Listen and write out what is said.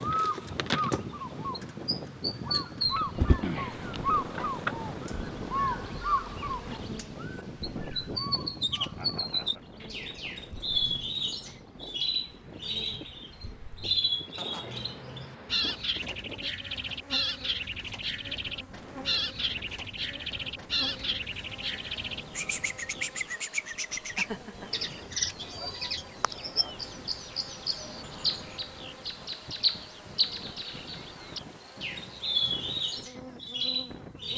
(no speech)